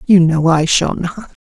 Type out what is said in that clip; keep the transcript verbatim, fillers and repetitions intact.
You know I shall not.